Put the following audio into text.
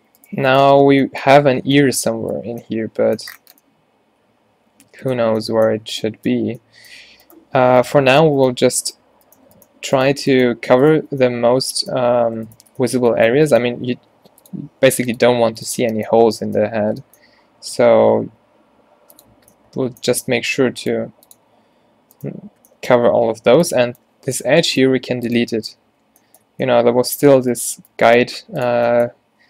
Now we have an ear somewhere in here, but who knows where it should be. For now we'll just try to cover the most visible areas. I mean, you basically don't want to see any holes in the head, so we'll just make sure to cover all of those, and this edge here we can delete it. You know, there was still this guide